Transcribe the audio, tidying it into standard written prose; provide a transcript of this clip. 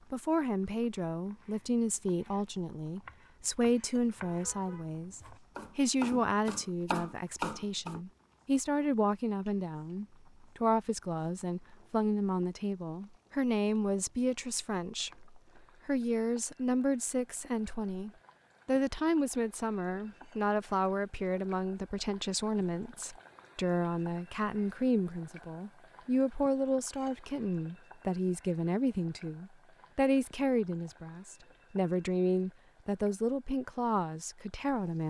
Before him, Pedro, lifting his feet alternately, swayed to and fro sideways, his usual attitude of expectation. He started walking up and down, tore off his gloves and flung them on the table. Her name was Beatrice French. Her years numbered 6 and 20. Though the time was midsummer, not a flower appeared among the pretentious ornaments. On the cat and cream principle, you a poor little starved kitten that he's given everything to, that he's carried in his breast, never dreaming that those little pink claws could tear out a man.